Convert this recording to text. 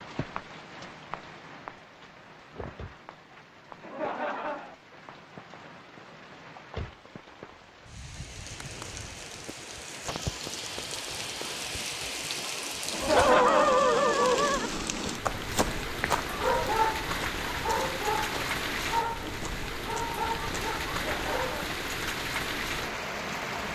(no speech)